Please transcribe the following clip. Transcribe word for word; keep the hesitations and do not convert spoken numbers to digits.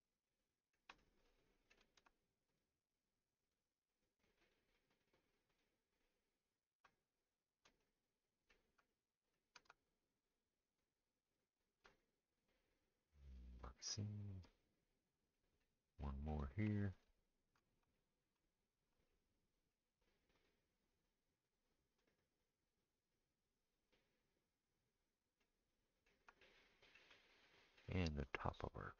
Vaccine. One more here. And the top of our